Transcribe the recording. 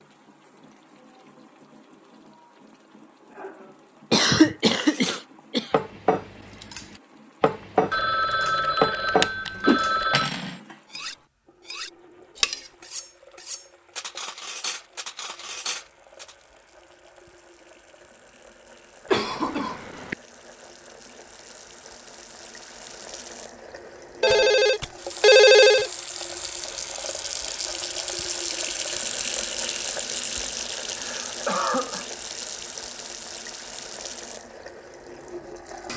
(no speech)